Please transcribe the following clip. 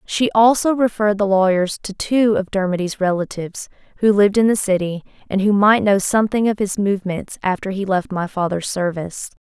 She also referred the lawyers to 2 of Dermody's relatives who lived in the city and who might know something of his movements after he left my father's service.